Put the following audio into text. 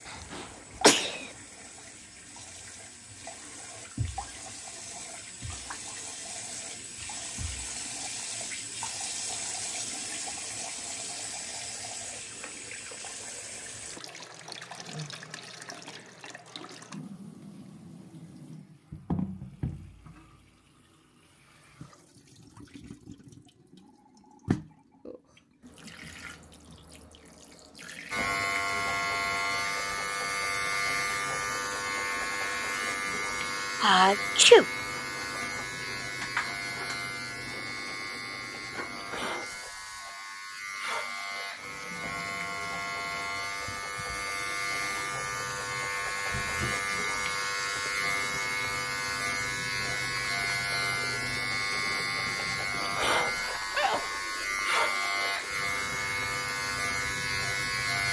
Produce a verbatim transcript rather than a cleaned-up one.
Achoo!